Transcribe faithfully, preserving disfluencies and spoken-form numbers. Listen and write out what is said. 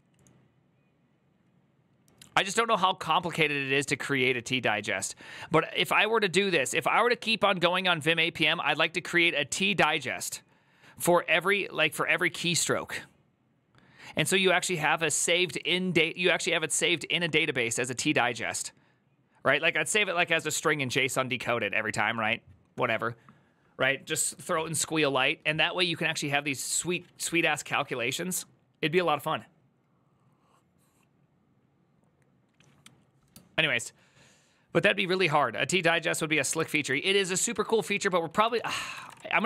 I just don't know how complicated it is to create a T-Digest. But if I were to do this, if I were to keep on going on Vim A P M, I'd like to create a T-Digest for every, like for every keystroke. And so you actually have a saved in date, you actually have it saved in a database as a T-Digest, right? Like I'd save it like as a string in JSON decoded every time, right? Whatever, right? Just throw it in SqueaLite. And that way you can actually have these sweet, sweet ass calculations. It'd be a lot of fun. Anyways, but that'd be really hard. A T-Digest would be a slick feature. It is a super cool feature, but we're probably... Uh, I'm